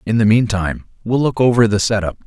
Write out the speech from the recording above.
In the meantime, we'll look over the setup.